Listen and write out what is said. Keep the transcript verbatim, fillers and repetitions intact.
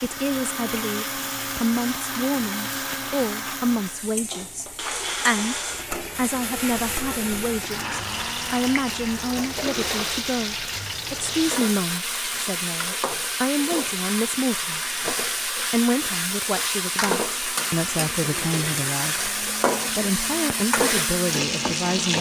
It is, I believe, a month's warning, or a month's wages. And, as I have never had any wages, I imagine I am at liberty to go. Excuse me, Mum, said Mary. I am waiting on Miss Morton, and went on with what she was about. Minutes after the train had arrived, that entire incapability of devising